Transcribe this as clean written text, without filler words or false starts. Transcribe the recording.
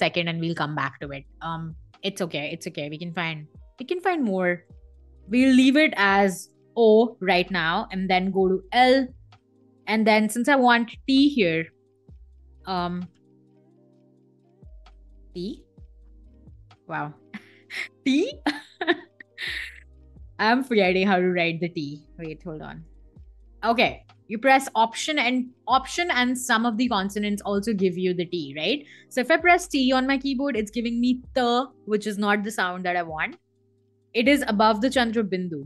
second and we'll come back to it. It's okay. We can find more. We'll leave it as O right now and then go to L. And then since I want T here, T? Wow. T? I'm forgetting how to write the T. Wait, hold on. Okay. You press option and some of the consonants also give you the T, right? So if I press T on my keyboard, it's giving me the, which is not the sound that I want. It is above the Chandra Bindu.